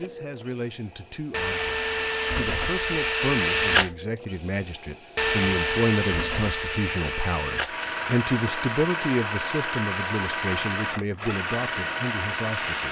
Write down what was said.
This has relation to two objects: to the personal firmness of the executive magistrate in the employment of his constitutional powers, and to the stability of the system of administration which may have been adopted under his auspices.